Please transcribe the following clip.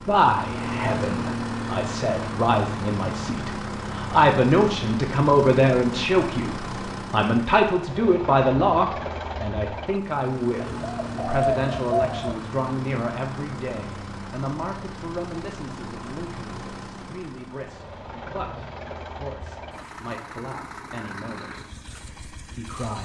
By heaven, I said, rising in my seat. I've a notion to come over there and choke you. I'm entitled to do it by the law, and I think I will. The presidential election was drawing nearer every day, and the market for reminiscences of Lincoln was extremely brisk, but, of course, might collapse any moment. He cried.